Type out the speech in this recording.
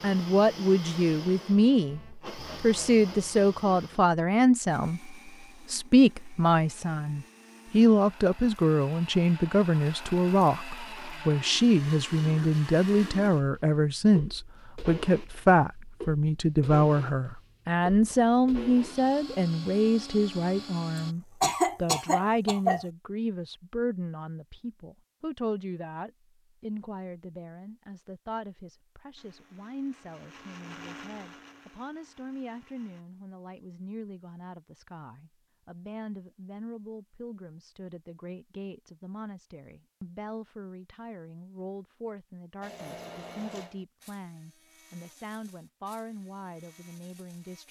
And what would you with me? Pursued the so-called Father Anselm. Speak, my son. He locked up his girl and chained the governess to a rock, where she has remained in deadly terror ever since, but kept fat for me to devour her. Anselm, he said, and raised his right arm. The dragon is a grievous burden on the people. Who told you that? Inquired the Baron, as the thought of his precious wine cellar came into his head. Upon a stormy afternoon, when the light was nearly gone out of the sky, a band of venerable pilgrims stood at the great gates of the monastery. A bell for retiring rolled forth in the darkness with a single deep clang, and the sound went far and wide over the neighboring district.